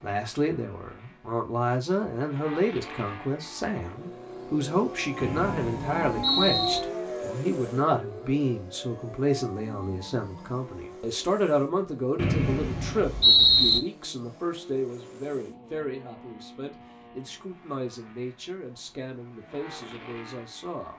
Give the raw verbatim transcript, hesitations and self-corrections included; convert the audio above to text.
Lastly, there were Aunt Liza and her latest conquest, Sam, whose hopes she could not have entirely quenched, or he would not have beamed so complacently on the assembled company. They started out a month ago to take a little trip of a few weeks, and the first day was very, very happily spent in scrutinizing nature and scanning the faces of those I saw.